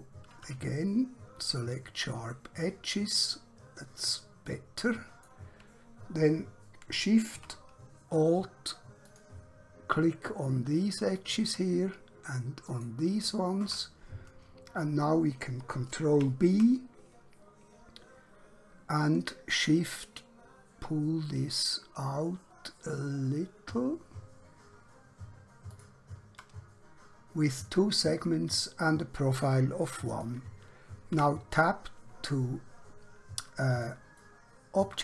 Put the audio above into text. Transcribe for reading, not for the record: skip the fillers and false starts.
Again, select sharp edges, that's better. Then Shift Alt, click on these edges here and on these ones, and now we can Control B and Shift pull this out a little with 2 segments and a profile of 1. Now tap to Object